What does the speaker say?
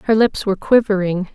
Her lips were quivering,